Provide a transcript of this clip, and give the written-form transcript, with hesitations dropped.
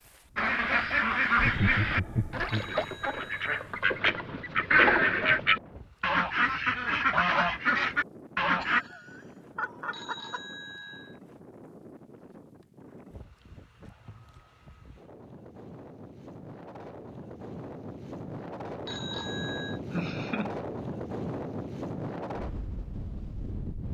(no speech)